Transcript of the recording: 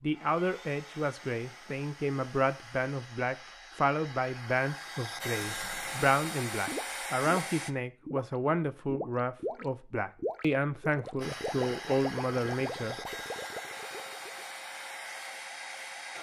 The outer edge was gray, then came a broad band of black, followed by bands of gray, brown and black. Around his neck was a wonderful ruff of black. I am thankful to old Mother Nature